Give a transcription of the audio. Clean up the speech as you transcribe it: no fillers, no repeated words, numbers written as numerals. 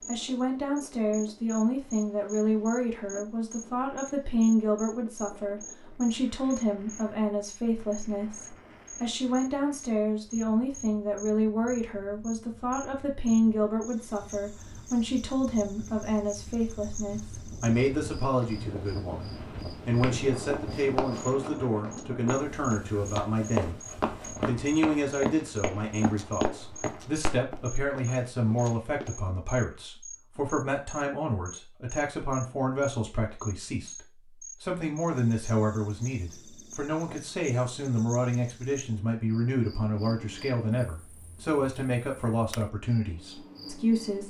As she went downstairs, the only thing that really worried her was the thought of the pain Gilbert would suffer when she told him of Anna's faithlessness. As she went downstairs, the only thing that really worried her was the thought of the pain Gilbert would suffer when she told him of Anna's faithlessness. I made this apology to the good woman, and when she had set the table and closed the door, took another turn or two about my day, continuing as I did so my angry thoughts. This step apparently had some moral effect upon the pirates, for from that time onwards, attacks upon foreign vessels practically ceased. Something more than this, however, was needed, for no one could say how soon the marauding expeditions might be renewed upon a larger scale than ever, so as to make up for lost opportunities. Excuses.